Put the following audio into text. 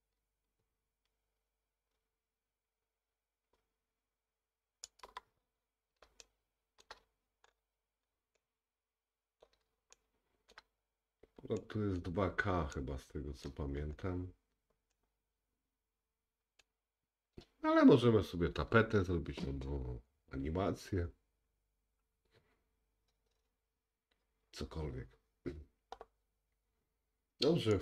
No tu jest 2K chyba z tego co pamiętam. Ale możemy sobie tapetę zrobić albo animację. Cokolwiek. Dobrze,